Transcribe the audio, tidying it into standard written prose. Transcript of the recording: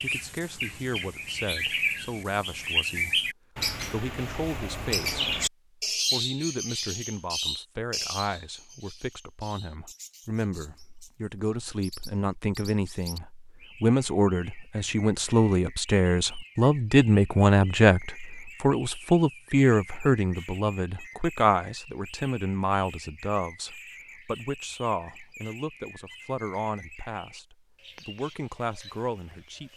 He could scarcely hear what it said, so ravished was he, though he controlled his face, for he knew that Mr. Higginbotham's ferret eyes were fixed upon him. "Remember, you're to go to sleep and not think of anything," Wemyss ordered as she went slowly upstairs. Love did make one abject, for it was full of fear of hurting the beloved. Quick eyes that were timid and mild as a dove's, but which saw, in a look that was a flutter on and past, the working-class girl in her cheap